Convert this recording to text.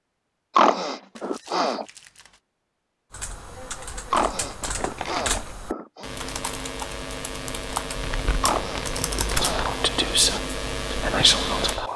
To do so, and I shall not allow